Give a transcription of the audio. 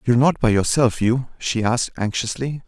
"You're not by yourself, you?" she asked anxiously.